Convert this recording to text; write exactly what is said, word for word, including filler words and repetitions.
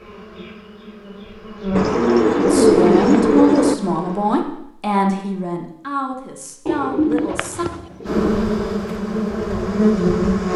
Swim told the small boy, and he ran out his stout little sock.